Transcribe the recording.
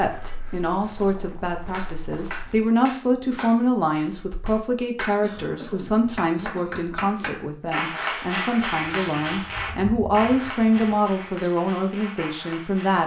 in all sorts of bad practices, they were not slow to form an alliance with profligate characters who sometimes worked in concert with them, and sometimes alone, and who always framed the model for their own organization from that